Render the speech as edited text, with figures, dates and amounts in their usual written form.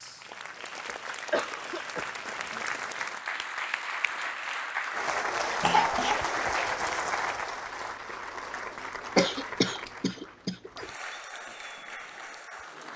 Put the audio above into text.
(no speech)